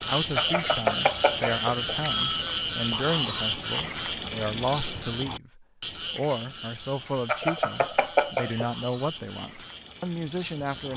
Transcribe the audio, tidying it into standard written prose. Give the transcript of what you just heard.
Out of feast time they are out of town, and during the festival they are loth to leave, or are so full of chicha they do not know what they want. One musician after